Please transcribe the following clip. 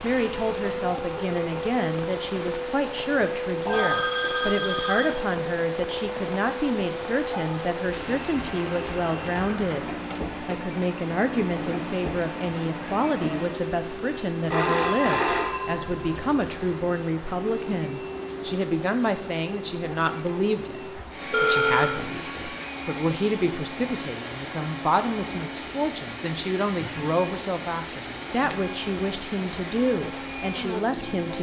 Mary told herself again and again that she was quite sure of Tregear, but it was hard upon her that she could not be made certain that her certainty was well grounded. I could make an argument in favour of any equality with the best Briton that ever lived, as would become a true-born Republican. She had begun by saying that she had not believed it, but she had believed it. But were he to be precipitated into some bottomless misfortunes, then she would only throw herself after him. That which she wished him to do, and she left him to